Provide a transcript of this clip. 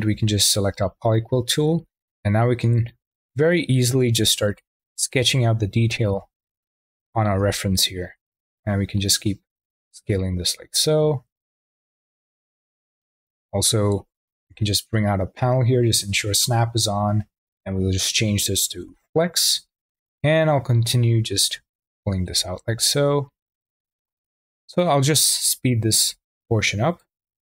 We can just select our polyquill tool, and now we can very easily just start sketching out the detail on our reference here. And we can just keep scaling this like so. Also, we can just bring out a panel here, just ensure snap is on, and we'll just change this to flex. And I'll continue just pulling this out like so. So I'll just speed this portion up.